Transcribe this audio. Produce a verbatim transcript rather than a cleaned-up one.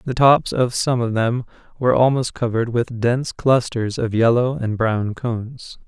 The tops of some of them were almost covered with dense clusters of yellow and brown cones.